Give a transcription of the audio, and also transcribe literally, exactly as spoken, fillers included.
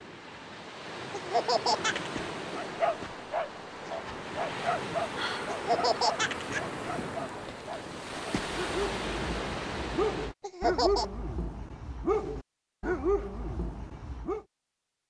(no speech)